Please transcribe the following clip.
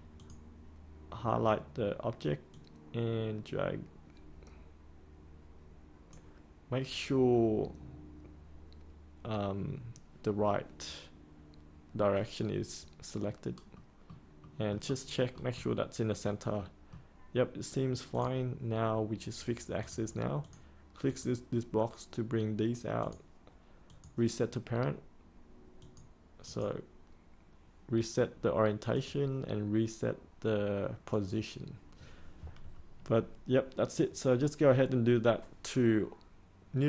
highlight the object and drag. Make sure the right direction is selected, and just check, make sure that's in the center. Yep, it seems fine. Now we just fix the axis. Now click this box to bring these out, reset to parent. So reset the orientation and reset the position. But yep, that's it. So just go ahead and do that to